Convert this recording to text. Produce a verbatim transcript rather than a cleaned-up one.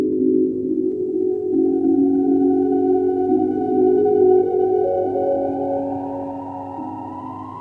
(no speech)